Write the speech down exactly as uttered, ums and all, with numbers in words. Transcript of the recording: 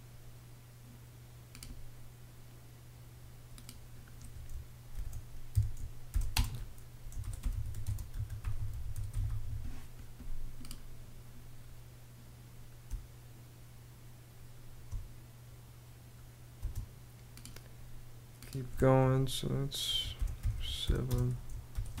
Keep going, so that's seven.